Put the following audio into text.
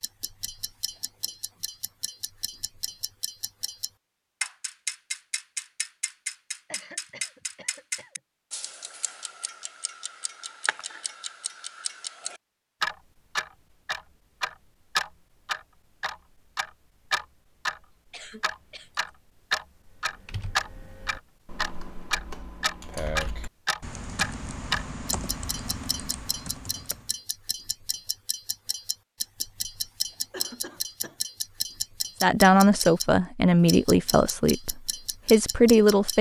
Sat down on the sofa and immediately fell asleep. His pretty little face